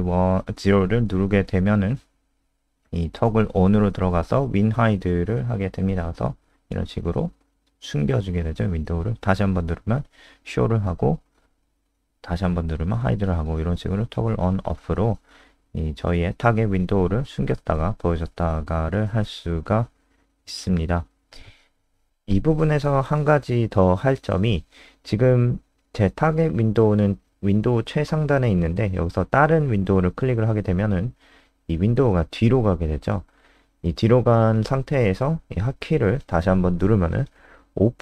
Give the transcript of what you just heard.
0를 누르게 되면은 이 터글 on으로 들어가서 윈하이드를 하게 됩니다. 그래서 이런 식으로 숨겨주게 되죠. 윈도우를 다시 한번 누르면 show를 하고 다시 한번 누르면 하이드를 하고 이런 식으로 터글 on, off로 이 저희의 타겟 윈도우를 숨겼다가 보여줬다가를 할 수가 있습니다. 이 부분에서 한 가지 더 할 점이 지금 제 타겟 윈도우는 윈도우 최상단에 있는데 여기서 다른 윈도우를 클릭을 하게 되면은 이 윈도우가 뒤로 가게 되죠. 이 뒤로 간 상태에서 이 핫키를 다시 한번 누르면은